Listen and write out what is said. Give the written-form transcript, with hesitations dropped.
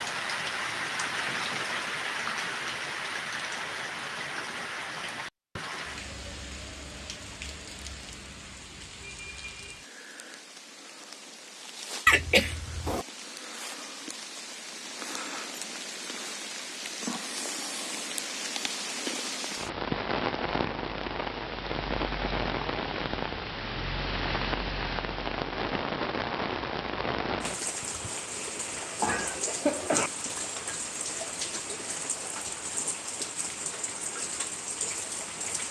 (no speech)